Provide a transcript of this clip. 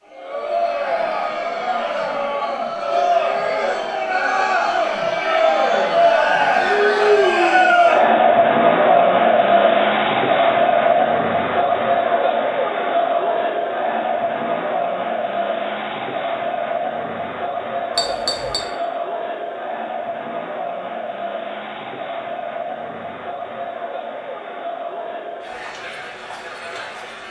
(no speech)